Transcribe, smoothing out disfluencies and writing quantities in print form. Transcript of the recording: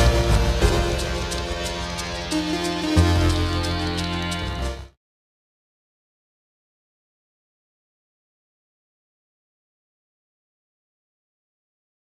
(no speech)